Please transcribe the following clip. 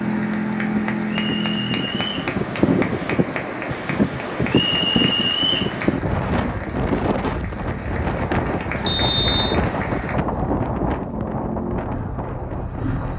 (no speech)